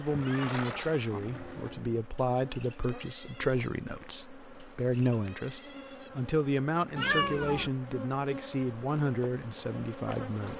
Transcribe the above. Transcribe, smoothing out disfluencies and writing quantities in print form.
means in the Treasury were to be applied to the purchase of Treasury notes, bearing no interest, until the amount in circulation did not exceed 175 million.